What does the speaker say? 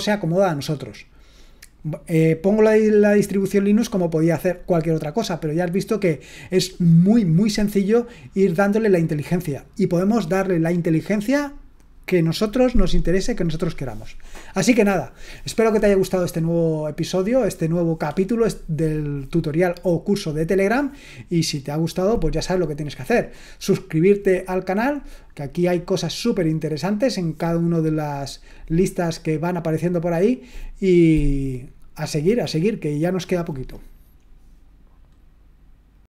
se acomoda a nosotros. Pongo la distribución Linux como podía hacer cualquier otra cosa, pero ya has visto que es muy sencillo ir dándole la inteligencia, y podemos darle la inteligencia que nosotros nos interese, que nosotros queramos. Así que nada, espero que te haya gustado este nuevo episodio, este nuevo capítulo del tutorial o curso de Telegram, y si te ha gustado, pues ya sabes lo que tienes que hacer: suscribirte al canal, que aquí hay cosas súper interesantes en cada una de las listas que van apareciendo por ahí, y a seguir, que ya nos queda poquito.